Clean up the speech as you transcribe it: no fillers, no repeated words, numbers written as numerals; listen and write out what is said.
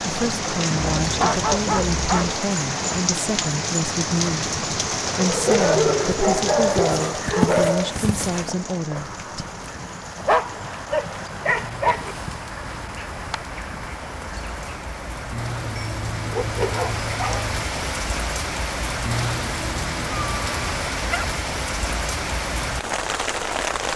The first came washed with a golden and pink hair, and the second rested new. And so the peaceful world had arranged themselves in order.